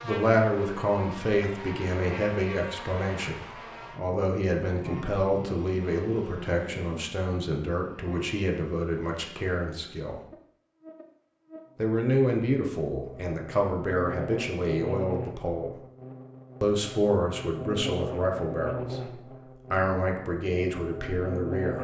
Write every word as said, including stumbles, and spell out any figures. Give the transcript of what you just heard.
The latter, with calm faith, began a heavy explanation. Although he had been compelled to leave a little protection of stones and dirt to which he had devoted much care and skill. They were new and beautiful, and the color bearer habitually oiled the pole. Those floors would bristle with rifle barrels. Iron-like brigades would appear in the rear.